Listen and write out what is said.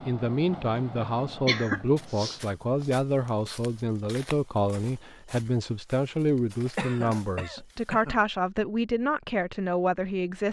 In the meantime, the household of Blue Fox, like all the other households in the little colony, had been substantially reduced in numbers. To Kartashov that we did not care to know whether he existed